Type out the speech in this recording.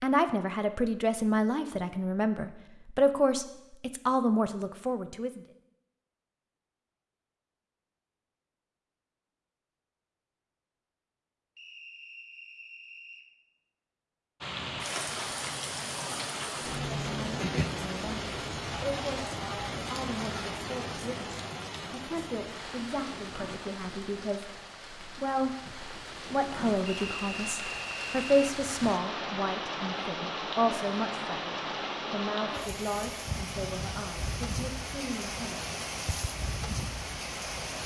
And I've never had a pretty dress in my life that I can remember. But of course, it's all the more to look forward to, isn't it? I can't feel exactly perfectly happy because, well, what color would you call this? Her face was small, white, and thin, also much flattened. Her mouth was large, and so were her eyes, which were extremely tender.